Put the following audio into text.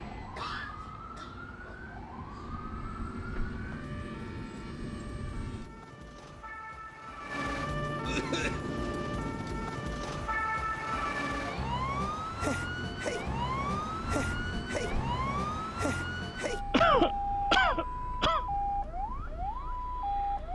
(no speech)